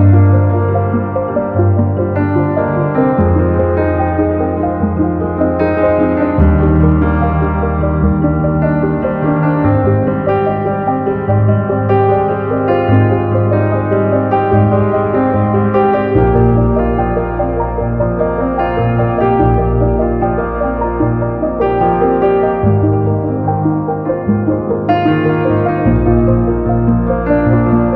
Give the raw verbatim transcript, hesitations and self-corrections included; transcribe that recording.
(no speech)